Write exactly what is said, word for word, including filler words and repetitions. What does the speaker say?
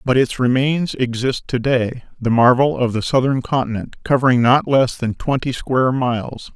but its remains exist today, the marvel of the southern continent, covering not less than twenty square miles.